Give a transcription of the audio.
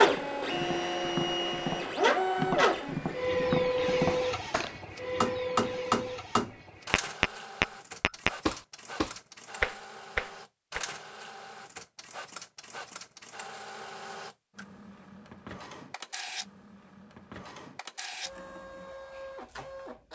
(no speech)